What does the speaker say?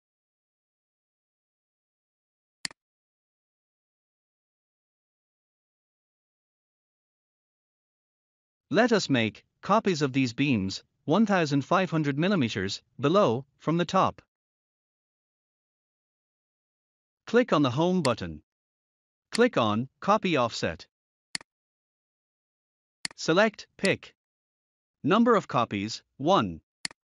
Let us make copies of these beams, 1500 mm, below, from the top. Click on the Home button. Click on Copy Offset. Select Pick. Number of copies, 1.